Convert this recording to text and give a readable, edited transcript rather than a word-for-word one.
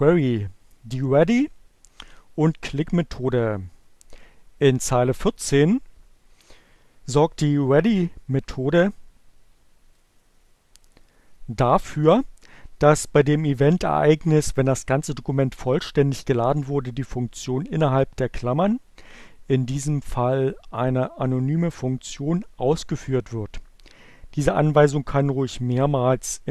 Query DReady und Click-Methode. In Zeile 14 sorgt die Ready-Methode dafür, dass bei dem Event-Ereignis, wenn das ganze Dokument vollständig geladen wurde, die Funktion innerhalb der Klammern, in diesem Fall eine anonyme Funktion, ausgeführt wird. Diese Anweisung kann ruhig mehrmals